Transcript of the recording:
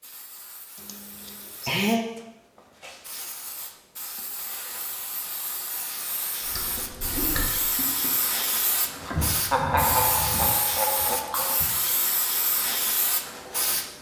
(no speech)